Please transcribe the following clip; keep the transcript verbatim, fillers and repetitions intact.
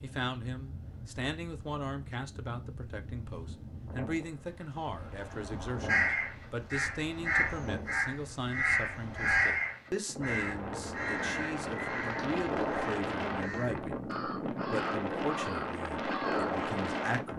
He found him standing with one arm cast about the protecting post and breathing thick and hard after his exertions, but disdaining to permit a single sign of suffering to escape. This names a cheese of agreeable flavor and ripening, but unfortunately it becomes acrid